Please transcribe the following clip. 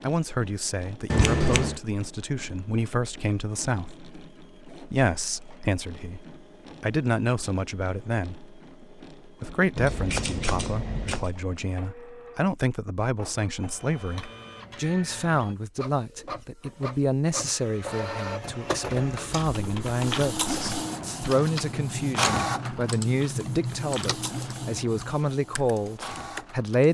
I once heard you say that you were opposed to the institution when you first came to the South. Yes, answered he. I did not know so much about it then. With great deference to you, Papa, replied Georgiana, I don't think that the Bible sanctions slavery. James found with delight that it would be unnecessary for him to expend the farthing in buying goats, thrown into confusion by the news that Dick Talbot, as he was commonly called, had laid